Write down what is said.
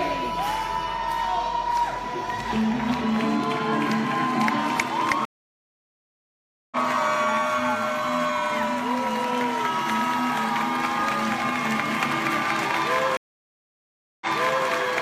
(no speech)